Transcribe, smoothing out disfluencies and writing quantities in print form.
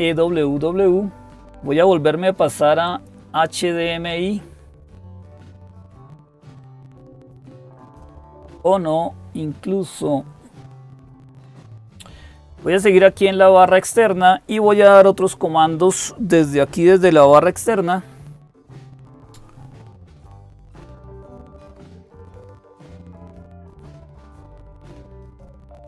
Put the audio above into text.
EWW. Voy a volverme a pasar a HDMI. O no, incluso voy a seguir aquí en la barra externa y voy a dar otros comandos desde aquí, desde la barra externa.